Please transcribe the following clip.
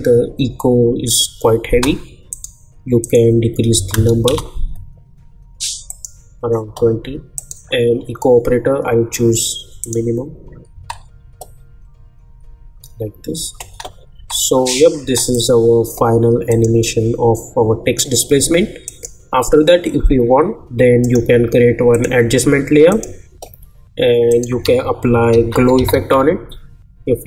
the echo is quite heavy, you can decrease the number around 20, and echo operator I will choose minimum like this. So yep, this is our final animation of our text displacement. After that, if you want, then you can create one adjustment layer and you can apply glow effect on it. If